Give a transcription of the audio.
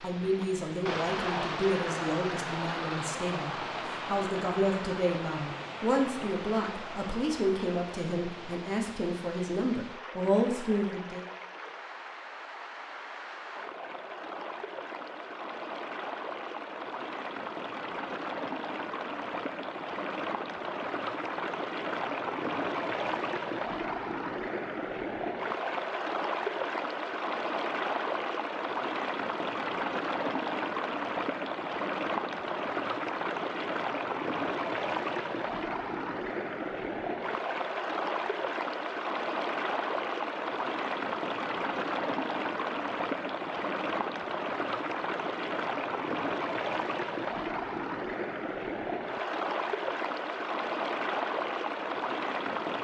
How Millie is a little white and to do it as the oldest man in the stable. How's the governor today, ma'am? Once in a block, a policeman came up to him and asked him for his number. All through the day.